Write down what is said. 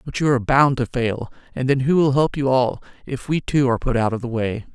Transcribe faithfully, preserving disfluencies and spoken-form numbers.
but you are bound to fail, and then who will help you all if we too are put out of the way?